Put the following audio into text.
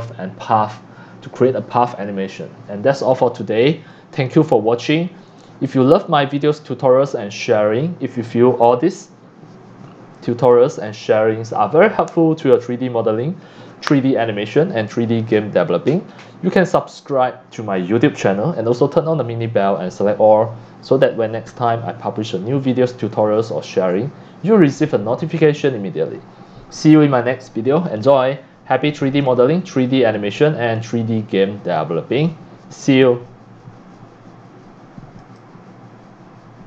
and path to create a path animation. And that's all for today. Thank you for watching. If you love my videos, tutorials, and sharing, if you feel all these tutorials and sharings are very helpful to your 3D modeling, 3D animation, and 3D game developing, you can subscribe to my YouTube channel and also turn on the mini bell and select all, so that when next time I publish a new videos, tutorials, or sharing, you'll receive a notification immediately. See you in my next video. Enjoy! Happy 3D modeling, 3D animation, and 3D game developing. See you!